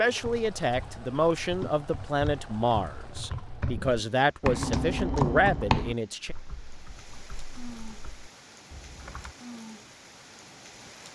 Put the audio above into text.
especially attacked the motion of the planet Mars, because that was sufficiently rapid in its change.